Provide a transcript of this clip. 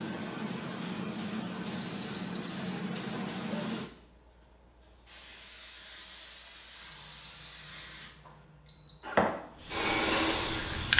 (no speech)